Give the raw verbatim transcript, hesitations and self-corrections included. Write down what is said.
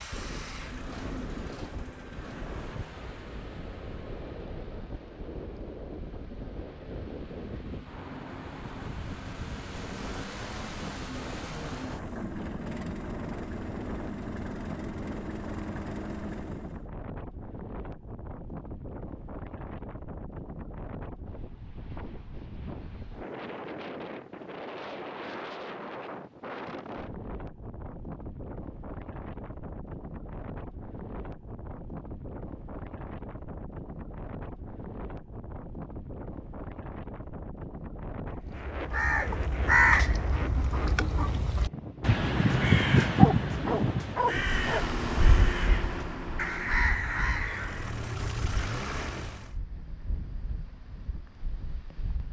(no speech)